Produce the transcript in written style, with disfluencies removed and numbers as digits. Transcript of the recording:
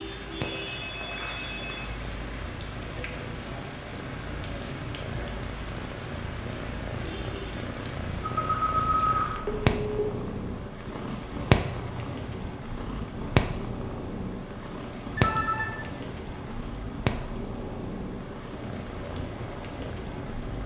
(no speech)